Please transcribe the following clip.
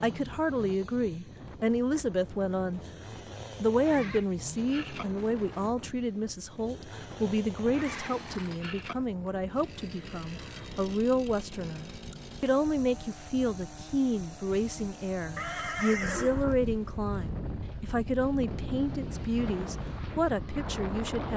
I could heartily agree, and Elizabeth went on, "The way I've been received, and the way we all treated Mrs. Holt, will be the greatest help to me in becoming what I hope to become, a real Westerner. It could only make you feel the keen, bracing air, the exhilarating climb. If I could only paint its beauties, what a picture you should